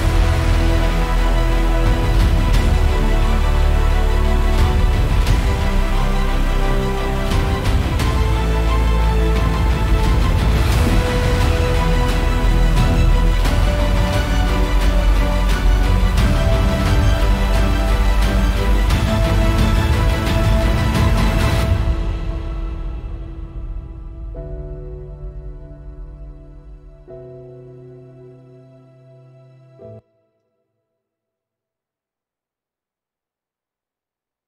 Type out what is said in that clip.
(no speech)